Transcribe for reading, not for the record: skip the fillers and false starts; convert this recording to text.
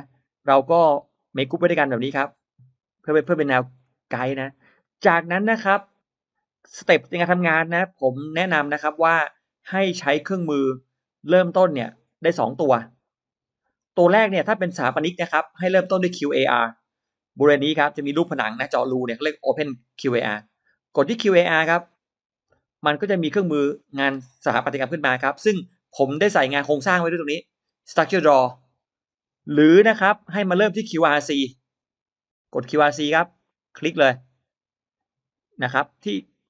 เราก็เมคกรุ๊ปไว้ด้วยกันแบบนี้ครับเพื่อเป็นแนวไกด์นะจากนั้นนะครับสเต็ปในการทำงานนะผมแนะนำนะครับว่าให้ใช้เครื่องมือเริ่มต้นเนี่ยได้2ตัวแรกเนี่ยถ้าเป็นสถาปนิกนะครับให้เริ่มต้นด้วย QAR บริเวณนี้ครับจะมีรูปผนังนะเจาะรูเนี่ยเรียก Open QAR กดที่ QAR ครับมันก็จะมีเครื่องมืองานสถาปัตยกรรมขึ้นมาครับซึ่งผมได้ใส่งานโครงสร้างไว้ด้วยตรงนี้ Structure Draw หรือนะครับให้มาเริ่มที่ QRC กด QRC ครับคลิกเลยนะครับที่